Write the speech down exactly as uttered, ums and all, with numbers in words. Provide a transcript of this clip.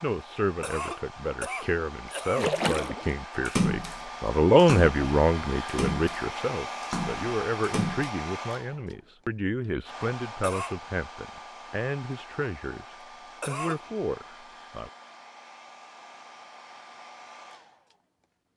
No servant ever took better care of himself, cried the king fiercely. Not alone have you wronged me to enrich yourself, but you are ever intriguing with my enemies. For you his splendid palace of Hampton, and his treasures, and wherefore?